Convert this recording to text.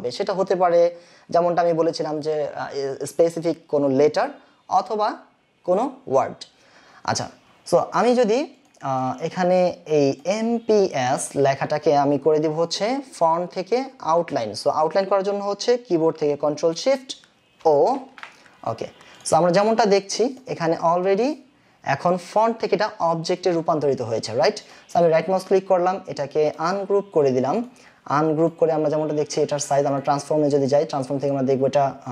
সেটা হতে পারে যেমনটা আমি বলেছিলাম যে স্পেসিফিক কোনো লেটার অথবা কোনো ওয়ার্ড। আচ্ছা, সো আমি যদি এখানে এই MPS লেখাটাকে আমি করে দিব হচ্ছে ফন্ট থেকে আউটলাইন। সো আউটলাইন করার জন্য হচ্ছে কিবোর্ড থেকে Ctrl+Shift+O। ওকে, সো আমরা যেমনটা দেখছি এখানে অলরেডি এখন ফন্ট থেকে এটা অবজেক্টে রূপান্তরিত হয়েছে, রাইট? সো আমি রাইট মাউস ক্লিক করলাম, এটাকে আনগ্রুপ করে দিলাম। আনগ্রুপ করে আমরা যেমনটা দেখছি এটার সাইজ আমরা ট্রান্সফর্মে যদি যাই, ট্রান্সফর্ম থেকে আমরা দেখবো এটা